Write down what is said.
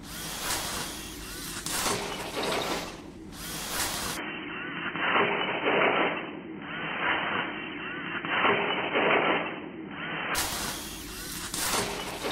(no speech)